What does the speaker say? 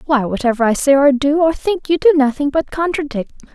Why, whatever I say or do or think you do nothing but contradict.